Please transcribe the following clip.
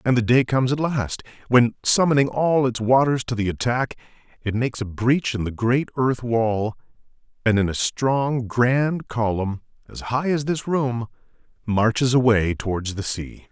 And the day comes at last, when, summoning all its waters to the attack, it makes a breach in the great earth wall, and in a strong, grand column, as high as this room, marches away towards the sea.